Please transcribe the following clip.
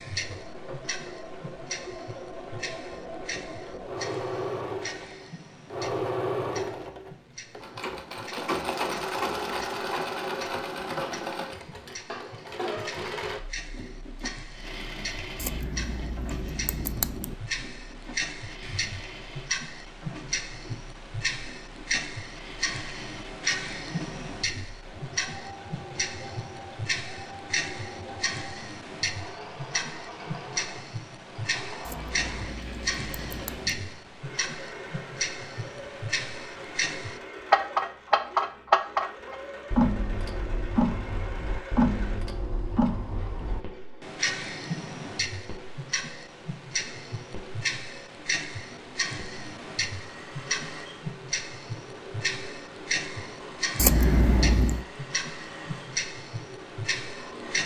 (no speech)